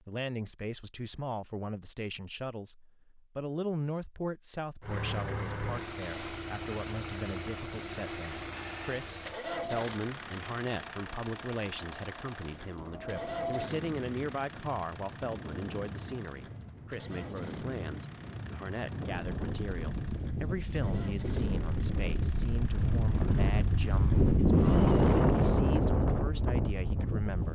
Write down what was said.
The landing space was too small for one of the station's shuttles, but a little Northport-Southport shuttle was parked there after what must have been a difficult setback. Chris, Feldman, and Harnett from Public Relations had accompanied him on the trip. They were sitting in a nearby car while Feldman enjoyed the scenery. Chris made further plans, and Harnett gathered material. Every film he had seen on space seemed to form a mad jumble in his mind, and he seized on the first idea he could remember.